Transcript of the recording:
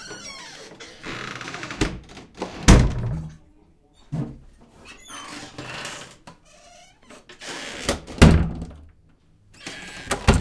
(no speech)